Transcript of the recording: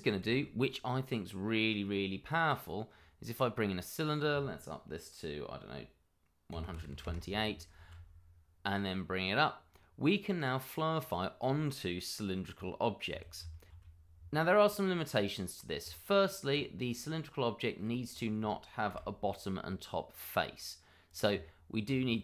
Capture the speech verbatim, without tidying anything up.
going to do, which I think is really, really powerful, is if I bring in a cylinder, let's up this to, I don't know, one hundred twenty-eight, and then bring it up, we can now flowify onto cylindrical objects. Now there are some limitations to this. Firstly, the cylindrical object needs to not have a bottom and top face. So we do need